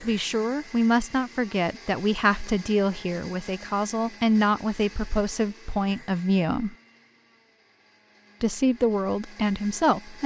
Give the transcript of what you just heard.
To be sure, we must not forget that we have to deal here with a causal and not with a purposive point of view. Deceive the world and himself.